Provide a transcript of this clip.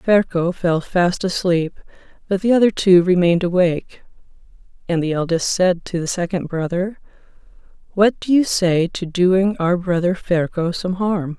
Ferko fell fast asleep, but the other two remained awake. And the eldest said to the second brother, "What do you say to doing our brother Ferko some harm?"